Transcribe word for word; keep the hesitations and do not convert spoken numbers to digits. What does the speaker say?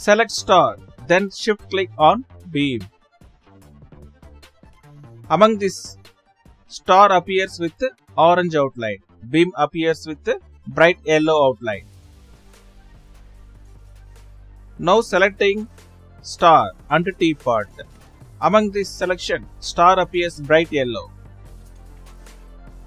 Select star, then shift click on beam. Among this, star appears with orange outline. Beam appears with bright yellow outline. Now selecting star and teapot. Among this selection, star appears bright yellow.